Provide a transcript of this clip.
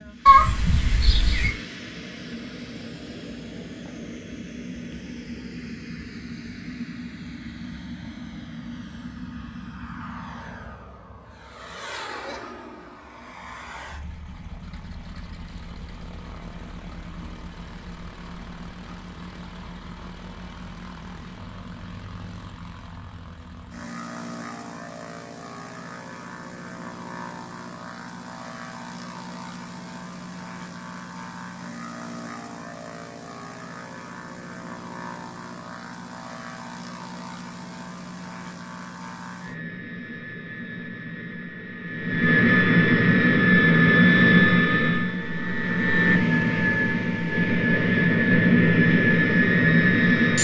(no speech)